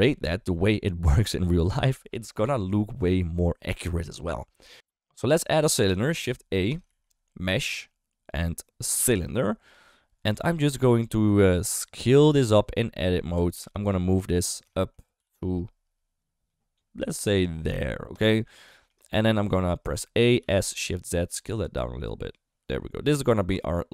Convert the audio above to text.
illustrate that the way it works in real life, it's gonna look way more accurate as well. So let's add a cylinder, Shift A, Mesh, and Cylinder. And I'm just going to scale this up in edit mode. I'm gonna move this up to, let's say there, okay? And then I'm gonna press A, S, Shift Z, scale that down a little bit. There we go. This is gonna be our